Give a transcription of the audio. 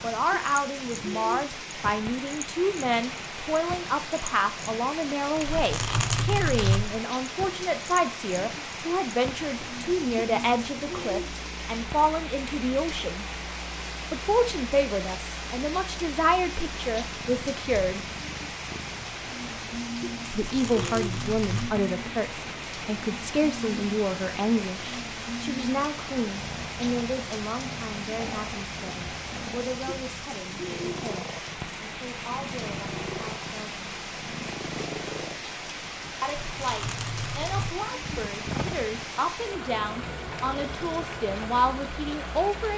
but our outing was marred by meeting two men toiling up the path along a narrow way, carrying an unfortunate sightseer who had ventured too near the edge of the cliff and fallen into the ocean. But fortune favored us, and the much desired picture was secured. The evil-hearted woman uttered a curse, and could scarcely endure her anguish. She was now clean, and they lived a long time very happily together. Where the road is heading, they came, and played all day about the palace gardens. Erratic flight, and a blackbird twitters up and down on a tool stem while repeating over